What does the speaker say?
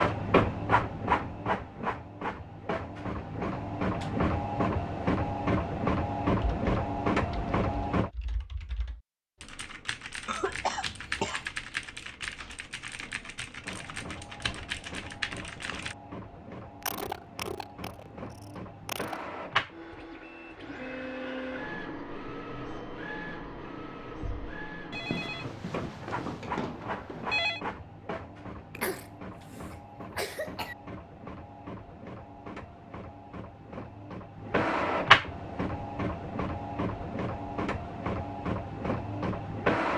(no speech)